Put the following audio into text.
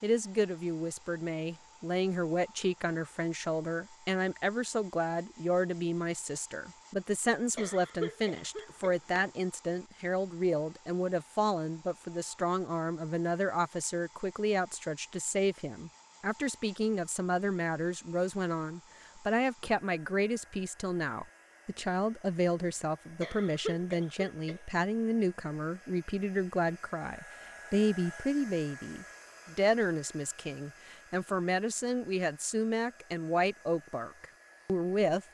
"It is good of you," whispered May, laying her wet cheek on her friend's shoulder, "and I'm ever so glad you're to be my sister." But the sentence was left unfinished, for at that instant Harold reeled and would have fallen but for the strong arm of another officer quickly outstretched to save him. After speaking of some other matters, Rose went on, "But I have kept my greatest peace till now." The child availed herself of the permission, then gently patting the newcomer, repeated her glad cry, "Baby, pretty baby." "Dead earnest, Miss King, and for medicine we had sumac and white oak bark." We're with